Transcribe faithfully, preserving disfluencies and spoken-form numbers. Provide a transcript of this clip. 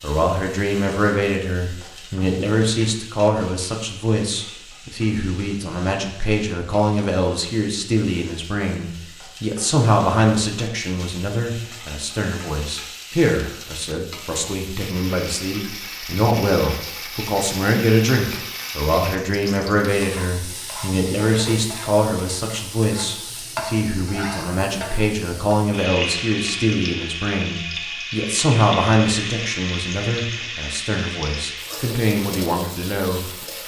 For while her dream ever evaded her, and yet never ceased to call her with such a voice, as he who reads on a magic page of the calling of elves hears steadily in his brain, yet somehow behind the suggestion was another and a sterner voice. "Here," I said, brusquely, taking him by the sleeve, "you know it well. Go call somewhere and get a drink." For while her dream ever evaded her, and yet never ceased to call her with such a voice, as he who reads on a magic page of the calling of elves hears steadily in his brain, yet somehow behind the suggestion was another and a sterner voice, conveying what he wanted to know.